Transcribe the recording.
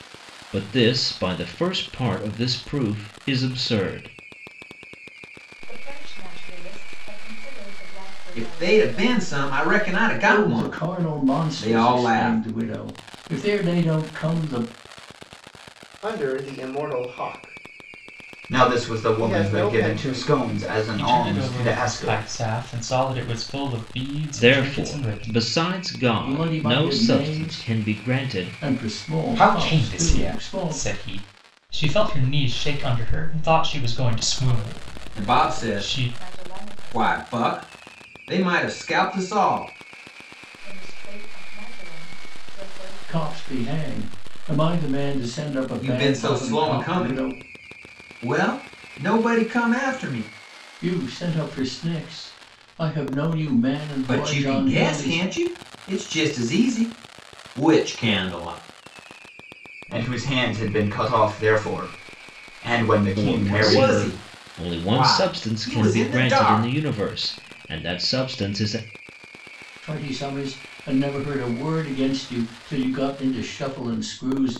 But this, by the first part of this proof, is absurd. If they'd have been some, I reckon I'd have got one. The carnal monsters, they all laughed. The widow. If their day don't come, the... Under the immortal hawk. Now this was the woman who had given 2 scones as an alms to the Ascot. Staff and saw that it was full of beads. Therefore, besides God, no substance can be granted. How came this here? Said he. She felt her knees shake under her and thought she was going to swoon. And Bob said, "Why, Buck, they might have scalped us all." Cops be hanged. Am I the man to send up a You've been so slow in coming. Well, nobody come after me. You sent up for Snicks. I have known you man and boy. But you can guess, can't you? It's just as easy. Which candle? And whose hands had been cut off therefore. And when the king married her. Only one substance can be granted in the universe, and that substance is 20 summers. I never heard a word against you till you got into shuffle and screws